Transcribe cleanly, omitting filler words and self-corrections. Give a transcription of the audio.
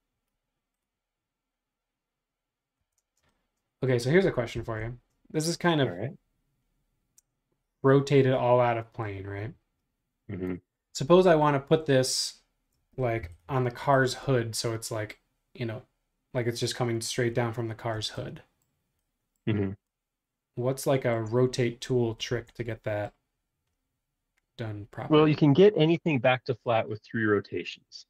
Okay, so here's a question for you. This is kind of rotated all out of plane, right? Mm-hmm. Suppose I want to put this like on the car's hood, so it's like, you know, like it's just coming straight down from the car's hood. Mm-hmm. What's like a rotate tool trick to get that done properly? Well, you can get anything back to flat with 3 rotations.